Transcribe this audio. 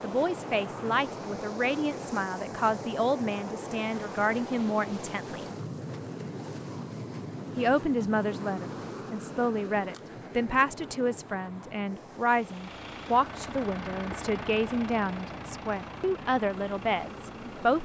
The boy's face lighted with a radiant smile that caused the old man to stand regarding him more intently. He opened his mother's letter and slowly read it, then passed it to his friend and, rising, walked to the window and stood gazing down into the square. 2 other little beds, both